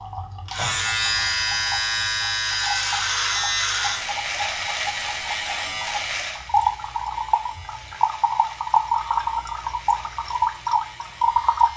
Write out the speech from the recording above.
(no speech)